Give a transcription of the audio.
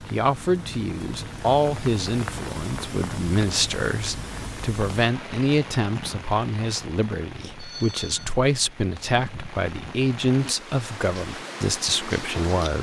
He offered to use all his influence with ministers to prevent any attempts upon his liberty, which has twice been attacked by the agents of government. This description was